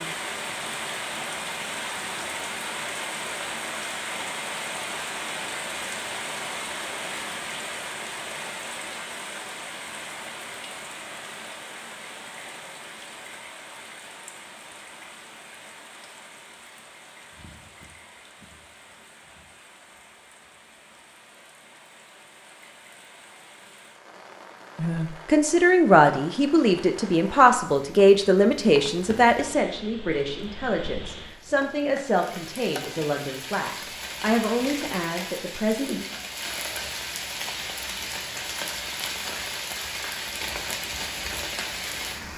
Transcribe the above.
Considering Roddy, he believed it to be impossible to gauge the limitations of that essentially British intelligence, something as self-contained as a London flat. I have only to add that the present...